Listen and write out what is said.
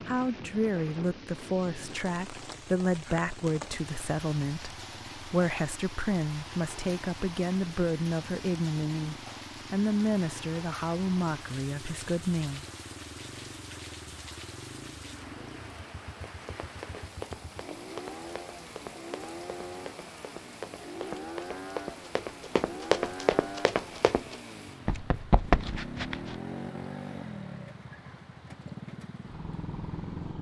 How dreary looked the forest track that led backward to the settlement, where Hester Prynne must take up again the burden of her ignominy, and the minister the hollow mockery of his good name.